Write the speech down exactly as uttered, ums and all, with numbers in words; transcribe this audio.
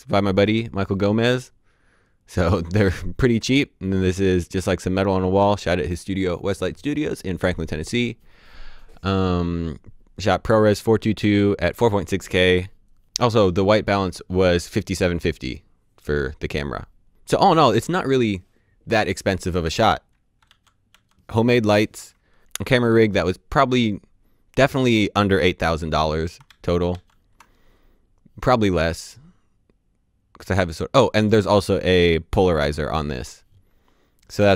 by my buddy Michael Gomez. So they're pretty cheap. And then this is Just Like Some Metal on a Wall, shot at his studio, Westlight Studios in Franklin, Tennessee. Um, shot ProRes four twenty-two at four point six K. Also, the white balance was fifty-seven fifty for the camera. So all in all, it's not really that expensive of a shot. Homemade lights, a camera rig that was probably definitely under eight thousand dollars total. Probably less, because I have a sort. Oh, and there's also a polarizer on this. So that's